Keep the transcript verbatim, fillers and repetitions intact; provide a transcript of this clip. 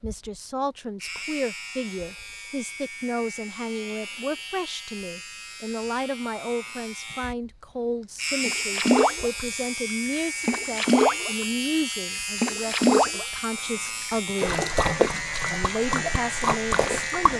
Mister Saltram's queer figure, his thick nose and hanging lip were fresh to me. In the light of my old friend's fine, cold symmetry, they presented mere success and amusing as the refuge of conscious ugliness. And Lady Castlemaine was splendid.